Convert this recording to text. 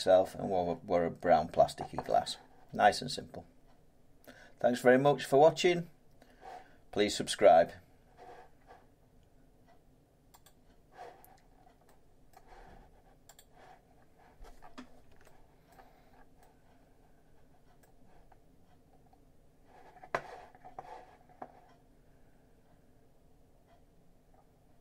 itself, and we're a brown plasticky glass. Nice and simple. Thanks very much for watching. Please subscribe.